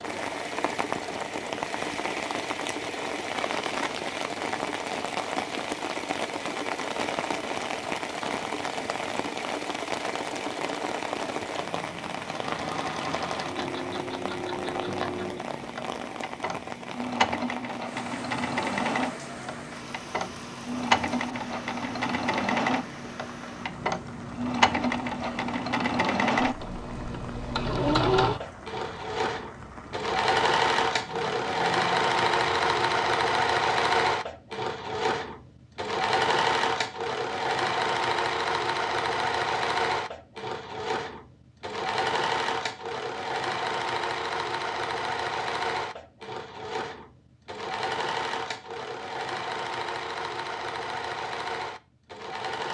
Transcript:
(no speech)